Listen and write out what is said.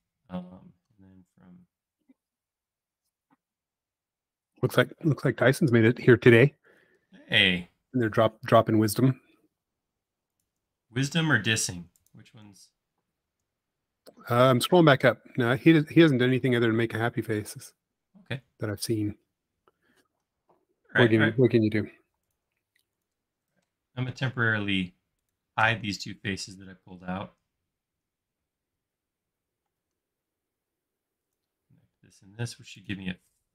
And then from looks like Tyson's made it here today. Hey, and they're dropping wisdom. Wisdom or dissing? Which ones? I'm scrolling back up. No, he hasn't done anything other than make a happy faces. Okay, that I've seen. Right, what can you do? I'm gonna temporarily hide these two faces that I pulled out. This and this, which should give me a